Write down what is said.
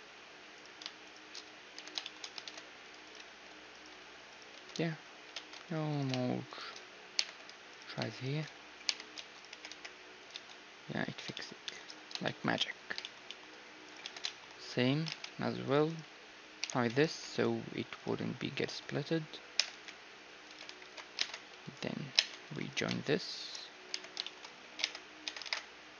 Yeah. We'll try it here. Yeah, it fixed it like magic. Same as well like this, so it wouldn't be get splitted. Then we join this.